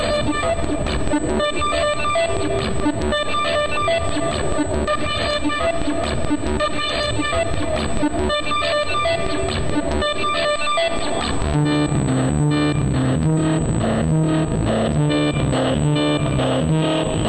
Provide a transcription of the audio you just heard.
(no speech)